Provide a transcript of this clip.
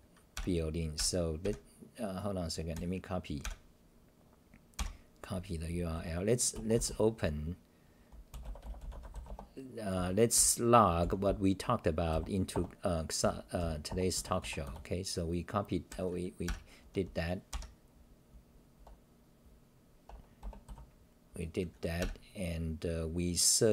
building. So hold on a second. Let me copy the URL. Let's open. Let's log what we talked about into today's talk show. Okay, so we copied. We did that. We did that, and we searched.